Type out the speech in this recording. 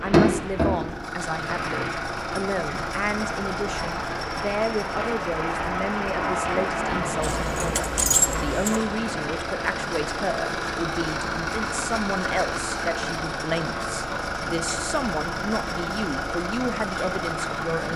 I must live on as I have lived, alone, and, in addition, bear with utter rage the memory of this latest insult and conduct. The only reason which could actuate her would be to convince someone else that she was blameless. This someone could not be you, for you had the evidence of your own